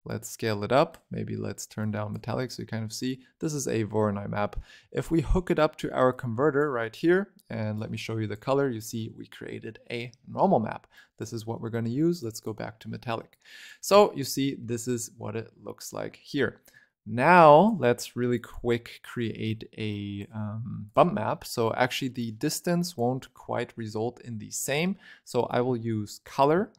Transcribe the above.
Let's scale it up. Maybe let's turn down metallic so you kind of see. This is a Voronoi map. If we hook it up to our converter right here, and let me show you the color, you see we created a normal map. This is what we're going to use. Let's go back to metallic. So you see, this is what it looks like here. Now let's really quick create a bump map. So actually the distance won't quite result in the same. So I will use color